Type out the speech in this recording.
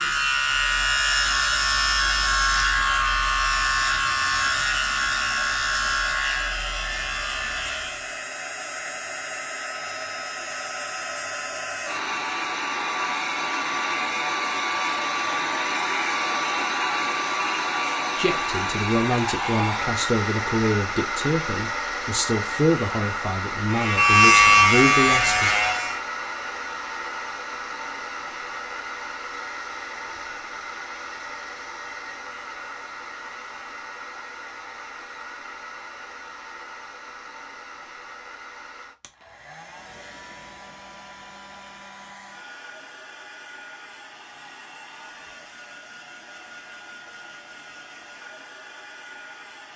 Objecting to the romantic glamour cast over the career of Dick Turpin was still further horrified at the manner in which that vulgar rascal